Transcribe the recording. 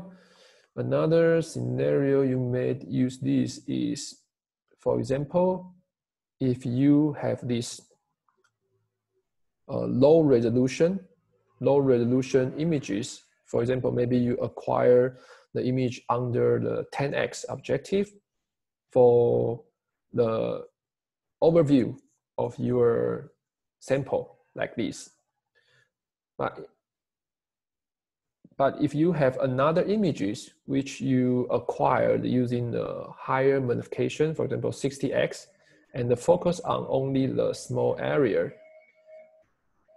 Another scenario you may use this is, for example, if you have this low resolution images, for example, maybe you acquire the image under the 10x objective. For the overview of your sample like this. But if you have another images which you acquired using the higher magnification, for example, 60x, and the focus on only the small area,